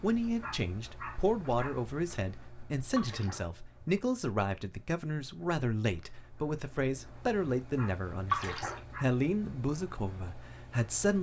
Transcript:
When he had changed, poured water over his head, and scented himself, Nicholas arrived at the Governor's rather late, but with the phrase "better late than never" on his lips. Hélène Bezúkhova had suddenly